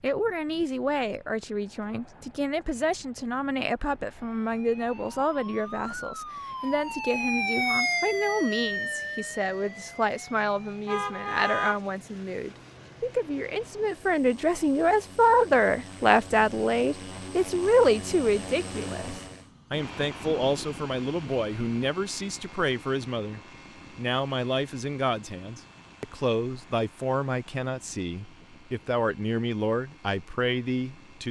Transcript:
It were an easy way, Archie rejoined, to get in possession to nominate a puppet from among the nobles already your vassals, and then to get him to do harm. By no means, he said with a slight smile of amusement at her unwonted mood. Think of your intimate friend addressing you as father, laughed Adelaide. It's really too ridiculous. I am thankful also for my little boy who never ceased to pray for his mother. Now my life is in God's hands. Thy clothes, thy form I cannot see. If thou art near me, Lord, I pray thee,